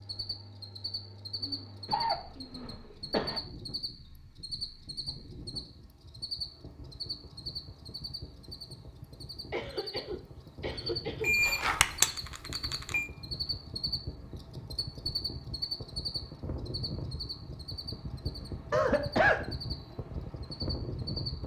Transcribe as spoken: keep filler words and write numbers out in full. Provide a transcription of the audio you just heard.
(no speech)